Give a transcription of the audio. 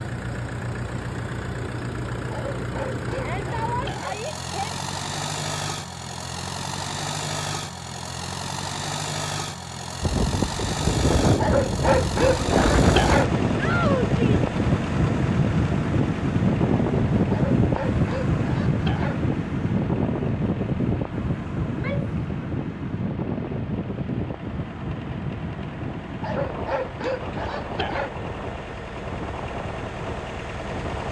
(no speech)